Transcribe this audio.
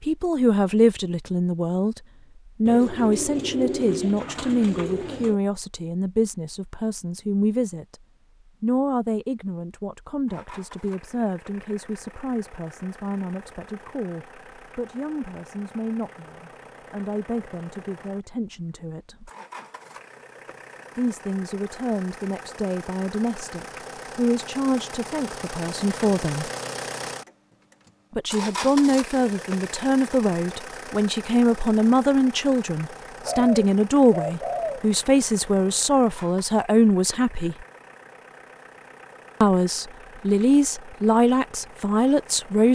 People who have lived a little in the world know how essential it is not to mingle with curiosity in the business of persons whom we visit, nor are they ignorant what conduct is to be observed in case we surprise persons by an unexpected call. But young persons may not know, and I beg them to give their attention to it. These things are returned the next day by a domestic, who is charged to thank the person for them. But she had gone no further than the turn of the road when she came upon a mother and children standing in a doorway, whose faces were as sorrowful as her own was happy. Flowers, lilies, lilacs, violets, roses,